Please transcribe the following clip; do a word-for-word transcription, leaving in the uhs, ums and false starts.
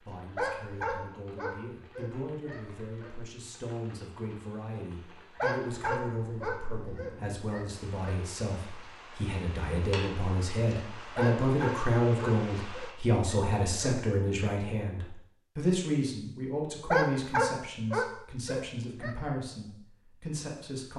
Vine was carried upon a golden bier, embroidered with very precious stones of great variety, and it was covered over with purple, as well as the body itself. He had a diadem upon his head, and above it a crown of gold. He also had a scepter in his right hand. For this reason, we ought to call these conceptions conceptions of comparison, conceptus